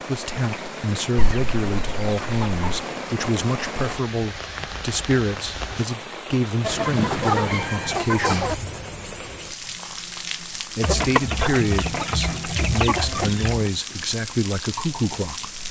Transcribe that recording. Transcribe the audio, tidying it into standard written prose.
was tapped and served regularly to all hands, which was much preferable to spirits, as it gave them strength without intoxication. At stated periods, makes a noise exactly like a cuckoo clock.